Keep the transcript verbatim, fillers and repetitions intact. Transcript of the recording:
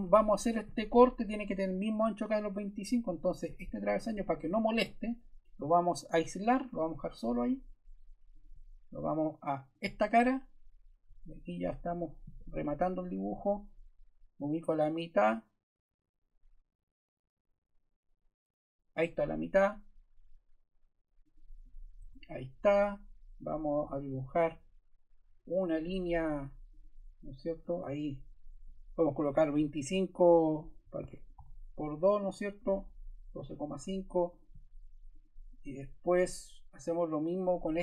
vamos a hacer este corte, tiene que tener el mismo ancho acá de los veinticinco, entonces este travesaño, para que no moleste, lo vamos a aislar, lo vamos a dejar solo ahí, lo vamos a esta cara, aquí ya estamos rematando el dibujo, ubico la mitad, ahí está la mitad, ahí está, vamos a dibujar una línea, ¿no es cierto? Ahí podemos colocar veinticinco para que, por dos, ¿no es cierto? doce coma cinco, y después hacemos lo mismo con